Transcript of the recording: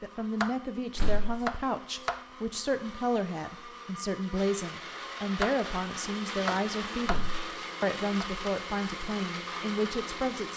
that from the neck of each there hung a pouch, which certain colour had, and certain blazon, and thereupon it seems their eyes are feeding, for it runs before it finds a twain, in which it spreads itself.